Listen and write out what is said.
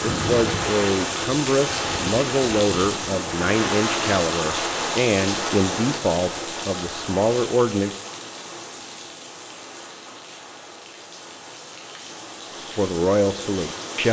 This was a Cumbrus muzzleloader of 9-inch caliber, and in default of the smaller ordnance for the Royal Salute.